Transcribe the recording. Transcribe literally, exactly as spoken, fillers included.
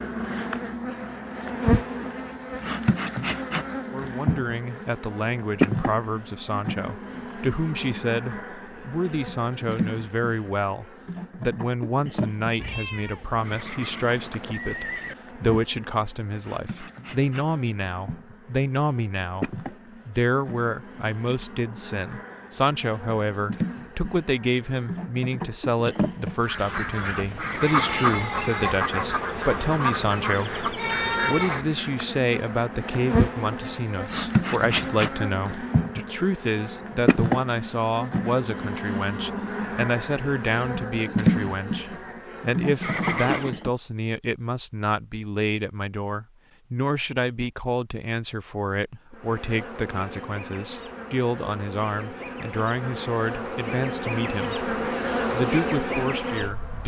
Or wondering at the language and proverbs of Sancho, to whom she said, "Worthy Sancho knows very well that when once a knight has made a promise he strives to keep it, though it should cost him his life. They gnaw me now, they gnaw me now, there where I most did sin." Sancho, however, took what they gave him, meaning to sell it the first opportunity. "That is true," said the duchess, "but tell me, Sancho, what is this you say about the cave of Montesinos, for I should like to know." "The truth is that the one I saw was a country wench, and I set her down to be a country wench, and if that was Dulcinea it must not be laid at my door, nor should I be called to answer for it or take the consequences." Shield on his arm, and drawing his sword, advanced to meet him. The duke with boar spear